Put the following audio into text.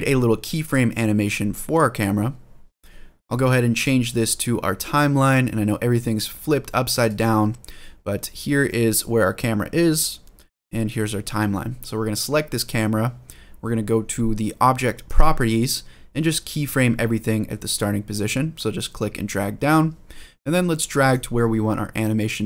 a little keyframe animation for our camera. I'll go ahead and change this to our timeline, and I know everything's flipped upside down, but here is where our camera is, and here's our timeline. So we're going to select this camera, we're going to go to the object properties, and just keyframe everything at the starting position. So just click and drag down, and then let's drag to where we want our animation